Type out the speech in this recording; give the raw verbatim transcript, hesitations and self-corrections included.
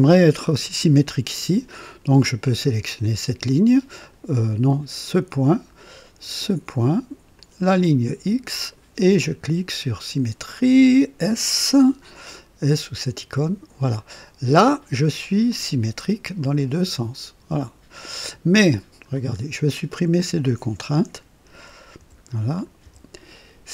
J'aimerais être aussi symétrique ici, donc je peux sélectionner cette ligne, euh, non, ce point, ce point, la ligne X, et je clique sur symétrie, S, S ou cette icône, voilà. Là, je suis symétrique dans les deux sens, voilà. Mais, regardez, je vais supprimer ces deux contraintes, voilà.